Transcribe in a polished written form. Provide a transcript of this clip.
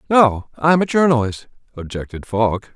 "No, I'm a journalist," objected Falk.